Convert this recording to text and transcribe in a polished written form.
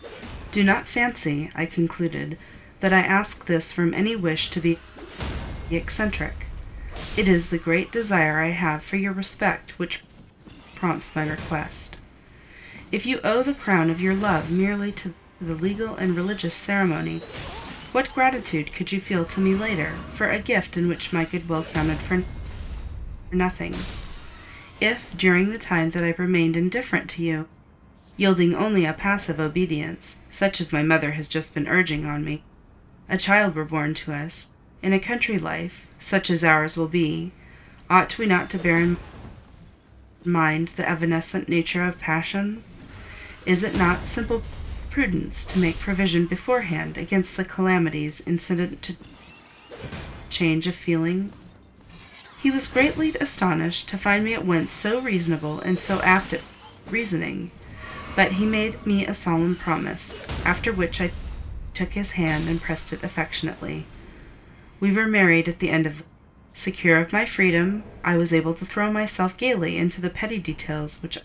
Do not fancy, I concluded, that I ask this from any wish to be eccentric. It is the great desire I have for your respect which prompts my request. If you owe the crown of your love merely to the legal and religious ceremony, what gratitude could you feel to me later for a gift in which my goodwill counted for nothing? If, during the time that I remained indifferent to you, yielding only a passive obedience, such as my mother has just been urging on me, a child were born to us, in a country life, such as ours will be, ought we not to bear in mind the evanescent nature of passion? Is it not simple prudence to make provision beforehand against the calamities incident to change of feeling? He was greatly astonished to find me at once so reasonable and so apt at reasoning, but he made me a solemn promise, after which I took his hand and pressed it affectionately. We were married at the end of secure of my freedom, I was able to throw myself gaily into the petty details which